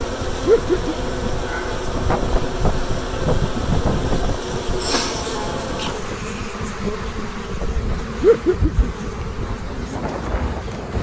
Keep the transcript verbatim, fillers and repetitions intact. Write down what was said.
(no speech)